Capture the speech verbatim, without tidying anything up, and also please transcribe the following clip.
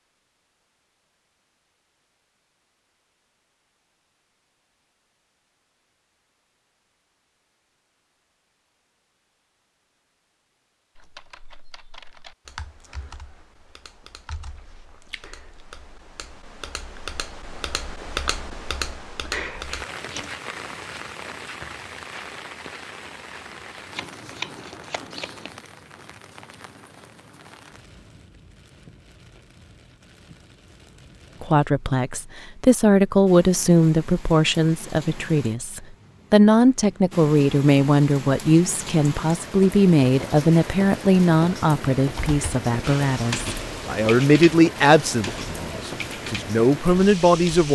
Quadruplex, this article would assume the proportions of a treatise. The non-technical reader may wonder what use can possibly be made of an apparently non-operative piece of apparatus. They are admittedly absent, because no permanent bodies of